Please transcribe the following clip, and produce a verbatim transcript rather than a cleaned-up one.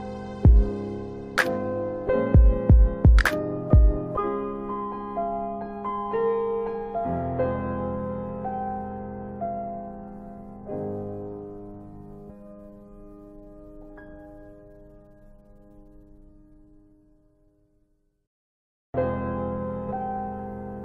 (no speech)